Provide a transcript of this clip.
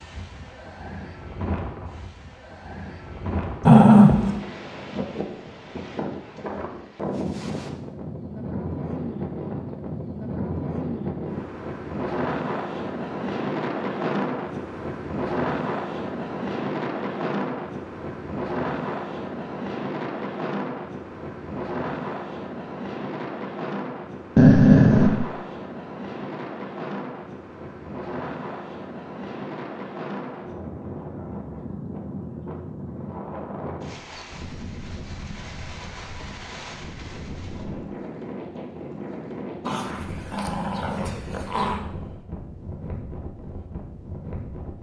(no speech)